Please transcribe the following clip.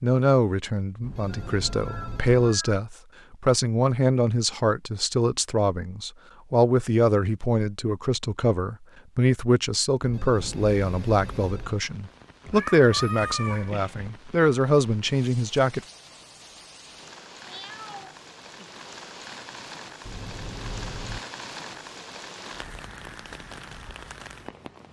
"No, no," returned Monte Cristo, pale as death, pressing one hand on his heart to still its throbbings, while with the other he pointed to a crystal cover, beneath which a silken purse lay on a black velvet cushion. "Look there," said Maximilian, laughing. "There is her husband changing his jacket."